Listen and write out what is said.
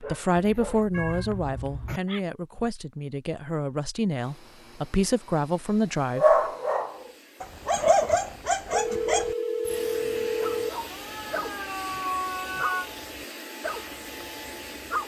The Friday before Nora's arrival, Henriette requested me to get her a rusty nail, a piece of gravel from the drive,